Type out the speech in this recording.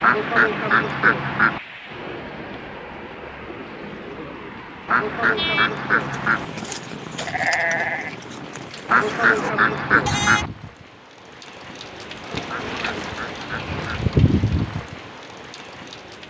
(no speech)